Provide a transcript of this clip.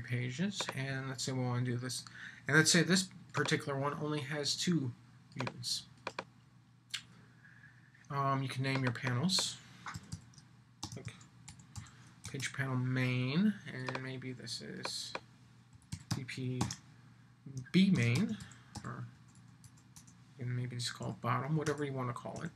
pages, and let's say we want to do this, and let's say this particular one only has 2 views. You can name your panels, like page panel main, and maybe this is VPB main, or maybe just call it bottom, whatever you want to call it.